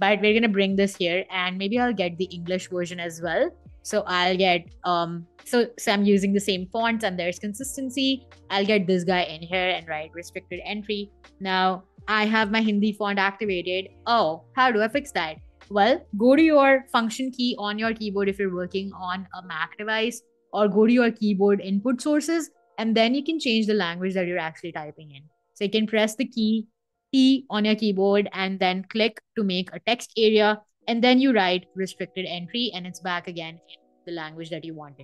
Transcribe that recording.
but we're going to bring this here, and maybe I'll get the English version as well. So I'll get, so I'm using the same fonts and there's consistency. I'll get this guy in here and write restricted entry. Now I have my Hindi font activated. Oh, how do I fix that? Well, go to your function key on your keyboard if you're working on a Mac device, or go to your keyboard input sources, and then you can change the language that you're actually typing in. So you can press the key T on your keyboard and then click to make a text area, and then you write restricted entry and it's back again in the language that you wanted.